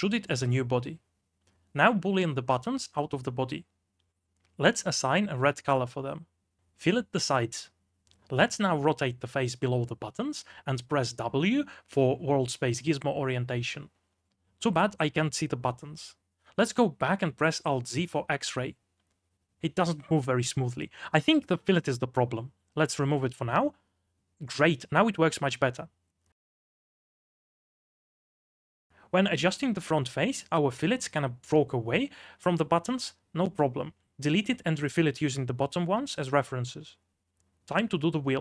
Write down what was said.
Shoot it as a new body. Now boolean the buttons out of the body. Let's assign a red color for them. Fillet the sides. Let's now rotate the face below the buttons and press W for world space gizmo orientation. Too bad I can't see the buttons. Let's go back and press Alt-Z for X-ray. It doesn't move very smoothly. I think the fillet is the problem. Let's remove it for now. Great, now it works much better. When adjusting the front face, our fillets kind of broke away from the buttons. No problem. Delete it and refill it using the bottom ones as references. Time to do the wheel.